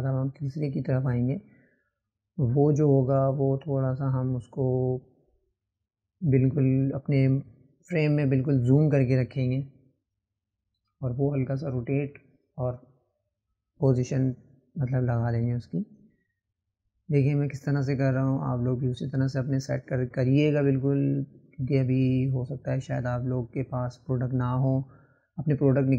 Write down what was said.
अगर हम तीसरे की तरफ आएंगे, वो जो होगा वो थोड़ा सा हम उसको बिल्कुल अपने फ्रेम में बिल्कुल जूम करके रखेंगे और वो हल्का सा रोटेट और पोजीशन मतलब लगा देंगे उसकी। देखिए मैं किस तरह से कर रहा हूँ, आप लोग भी उसी तरह से अपने सेट करिएगा बिल्कुल, क्योंकि अभी हो सकता है शायद आप लोग के पास प्रोडक्ट ना हो, अपने प्रोडक्ट